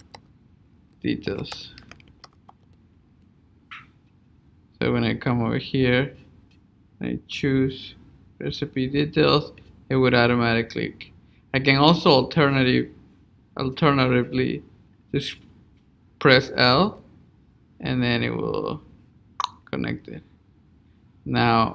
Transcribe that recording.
details. So when I come over here, I choose recipe details, it would automatically click. I can also alternatively just press L and then it will connect it. Now